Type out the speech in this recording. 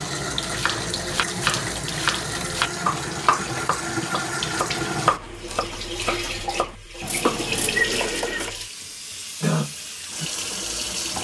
(no speech)